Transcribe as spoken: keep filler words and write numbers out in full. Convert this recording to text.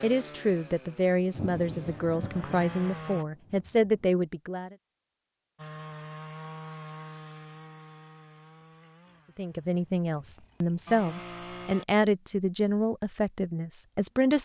It is true that the various mothers of the girls comprising the four had said that they would be glad to think of anything else than themselves, and added to the general effectiveness. As Brenda